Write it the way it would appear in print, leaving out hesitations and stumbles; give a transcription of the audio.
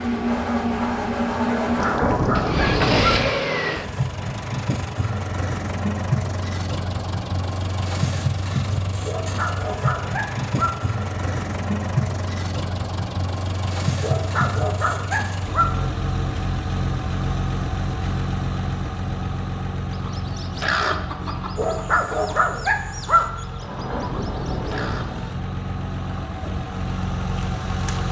(no speech)